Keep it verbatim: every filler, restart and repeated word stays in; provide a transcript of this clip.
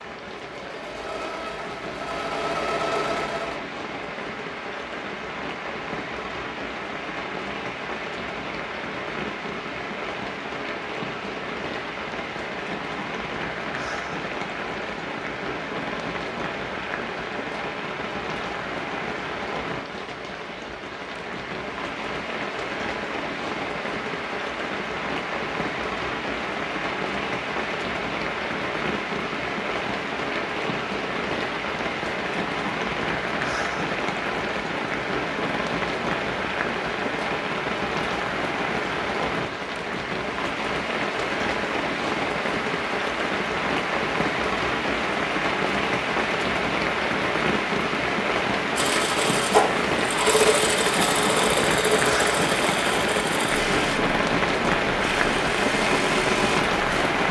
(no speech)